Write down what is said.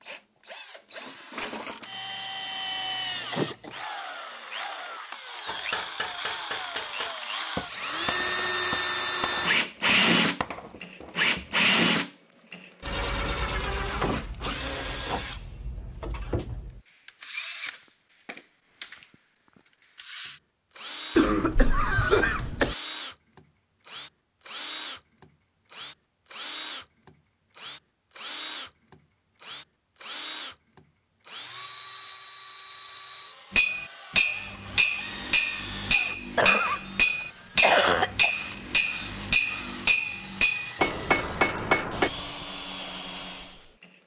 (no speech)